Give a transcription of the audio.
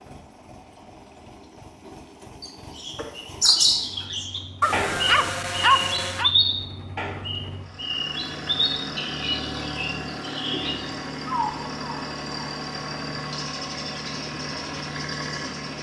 (no speech)